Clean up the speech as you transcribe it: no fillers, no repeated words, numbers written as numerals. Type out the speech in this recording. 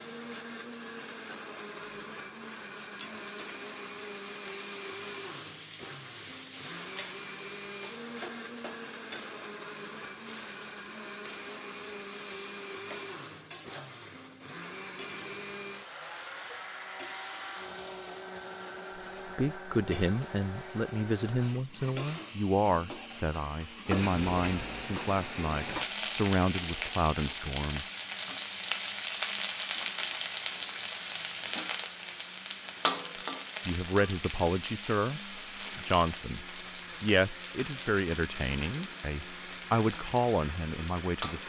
Be good to him, and let me visit him once in a while? You are, said I, in my mind, since last night, surrounded with cloud and storm. You have read his apology, sir? Johnson. Yes, it is very entertaining. I would call on him in my way to the